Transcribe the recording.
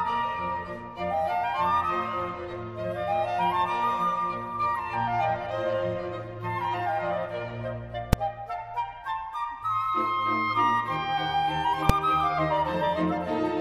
(no speech)